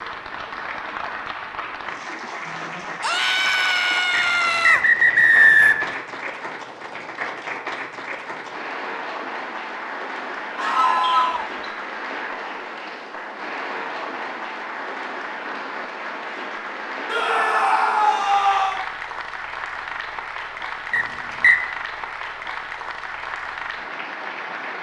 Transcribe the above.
(no speech)